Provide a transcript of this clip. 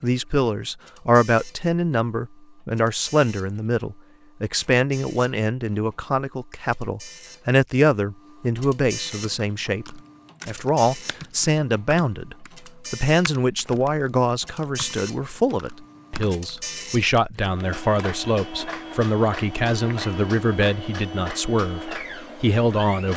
These pillars are about 10 in number and are slender in the middle, expanding at one end into a conical capital, and at the other into a base of the same shape. After all, sand abounded. The pans in which the wire gauze cover stood were full of it. Hills. We shot down their farther slopes. From the rocky chasms of the riverbed he did not swerve. He held on over